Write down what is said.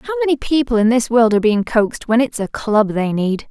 How many people in this world are being coaxed when it's a club they need?